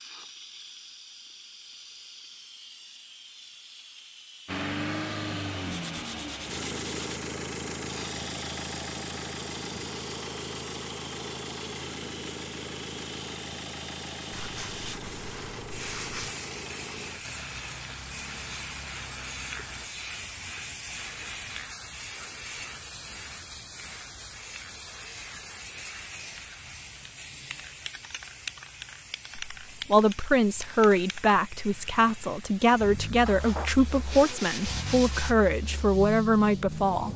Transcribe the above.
while the prince hurried back to his castle to gather together a troop of horsemen full of courage for whatever might befall.